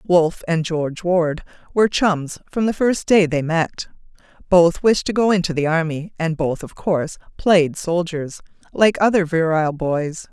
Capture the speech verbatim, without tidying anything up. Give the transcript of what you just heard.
Wolfe and George Ward were chums from the first day they met. Both wished to go into the army, and both, of course, played soldiers, like other virile boys.